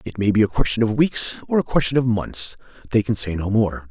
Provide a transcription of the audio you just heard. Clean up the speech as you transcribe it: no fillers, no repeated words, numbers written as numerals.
It may be a question of weeks or a question of months. They can say no more.